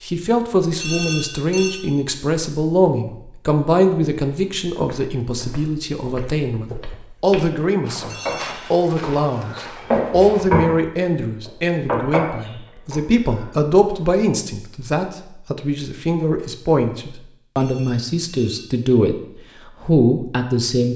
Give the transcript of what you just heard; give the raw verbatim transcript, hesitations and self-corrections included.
He felt for this woman a strange, inexpressible longing, combined with a conviction of the impossibility of attainment. All the grimaces, all the clowns, all the merry Andrews envied Gwynplaine. The people adopt by instinct that at which the finger is pointed. One of my sisters to do it, who at the same